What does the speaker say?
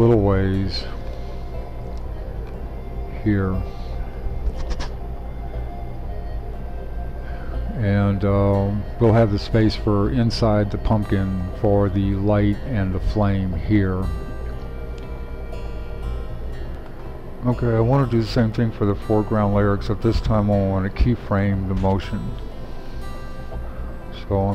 little ways here, and we'll have the space for inside the pumpkin for the light and the flame here. Okay, I want to do the same thing for the foreground layer, except this time I want to keyframe the motion. So